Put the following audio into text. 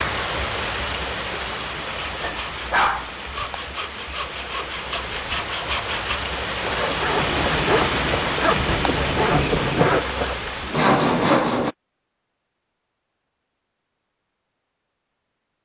(no speech)